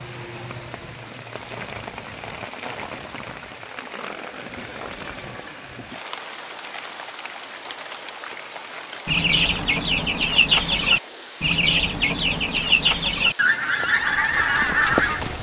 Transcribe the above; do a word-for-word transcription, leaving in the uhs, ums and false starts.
(no speech)